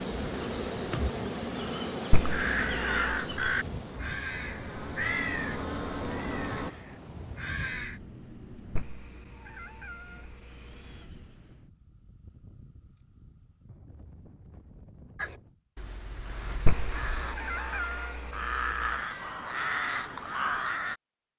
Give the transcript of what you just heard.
(no speech)